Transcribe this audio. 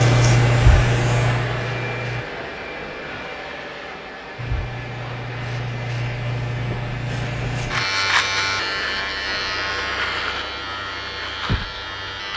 (no speech)